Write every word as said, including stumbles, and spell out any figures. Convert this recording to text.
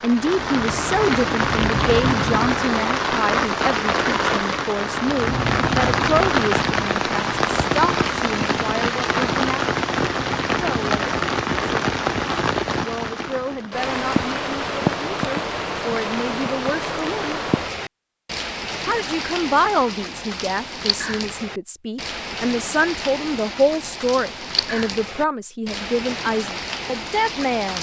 Indeed, he was so different from the gay, jaunty magpie whom every creature in the forest knew, that a crow who was flying past stopped to inquire what was the matter. "Well, well," said the Fox, "well, the crow had better not meet me for the future, or it may be the worse for me." "How did you come by all these?" he gasped as soon as he could speak, and the son told him the whole story, and of the promise he had given Isaac. "A dead man!"